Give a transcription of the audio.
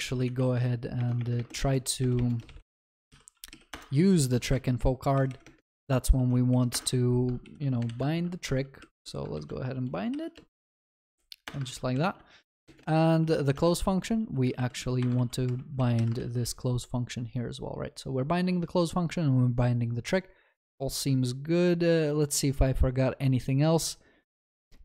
actually go ahead and try to use the trick info card, that's when we want to, you know, bind the trick. So let's go ahead and bind it, and just like that. And the close function, we actually want to bind this close function here as well, right? So we're binding the close function and we're binding the trick. All seems good. Let's see if I forgot anything else.